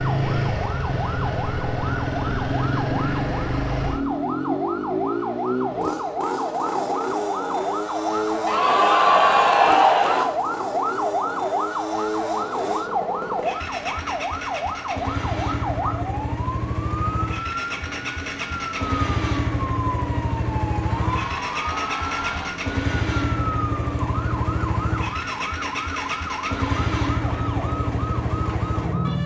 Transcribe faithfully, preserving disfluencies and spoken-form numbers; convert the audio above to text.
(no speech)